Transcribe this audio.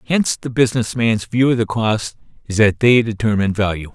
Hence, the businessman's view of the cost is that they determine value.